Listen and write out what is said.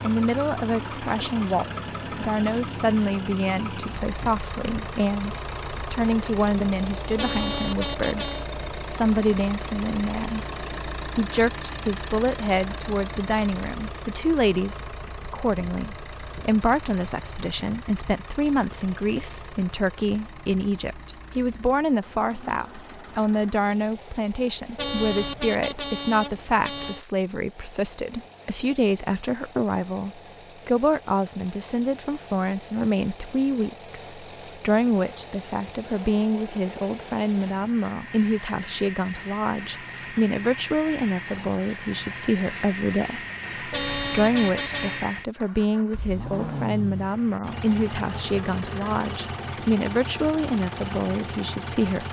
In the middle of a crashing waltz D'Arnot suddenly began to play softly and, turning to one of the men who stood behind him, whispered, "Somebody dancing in there." He jerked his bullet head towards the dining room. The two ladies, accordingly, embarked on this expedition and spent 3 months in Greece, in Turkey, in Egypt. He was born in the far south, on the D'Arnot plantation, where the spirit, if not the fact, of slavery persisted. A few days after her arrival, Gilberte Osmond descended from Florence and remained 3 weeks, during which the fact of her being with his old friend Madame Moreau, in whose house she had gone to lodge, made it virtually inevitable that he should see her every day.